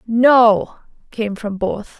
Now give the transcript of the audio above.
"No!" came from both.